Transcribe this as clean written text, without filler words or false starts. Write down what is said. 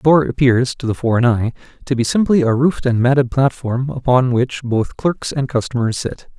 Or appears, to the foreign eye, to be simply a roofed and matted platform upon which both clerks and customers sit.